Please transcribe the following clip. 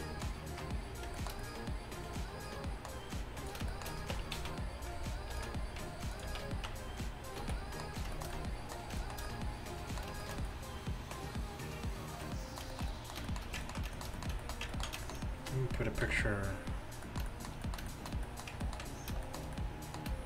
Put a picture.